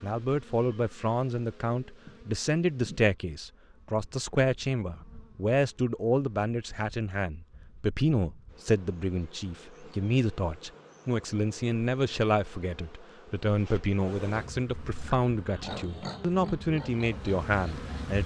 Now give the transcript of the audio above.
Albert, followed by Franz and the Count, descended the staircase, crossed the square chamber, where stood all the bandits hat in hand. "Peppino," said the brigand chief, "give me the torch." "No, Excellency, and never shall I forget it," returned Peppino with an accent of profound gratitude. "It was an opportunity made to your hand, and it